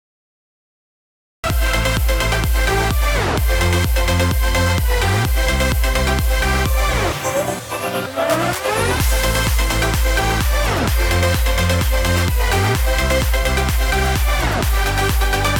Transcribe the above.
(no speech)